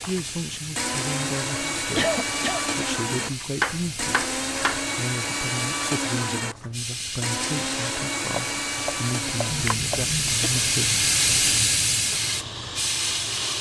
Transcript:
Use functions actually would be great for you.